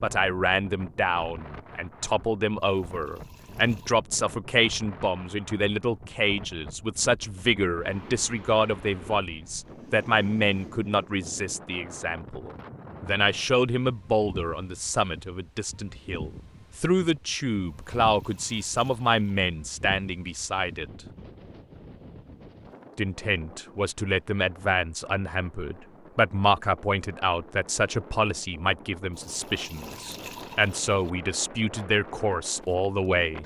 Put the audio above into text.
but I ran them down and toppled them over and dropped suffocation bombs into their little cages with such vigor and disregard of their volleys that my men could not resist the example. Then I showed him a boulder on the summit of a distant hill. Through the tube, Clow could see some of my men standing beside it. The intent was to let them advance unhampered, but Maka pointed out that such a policy might give them suspicions, and so we disputed their course all the way.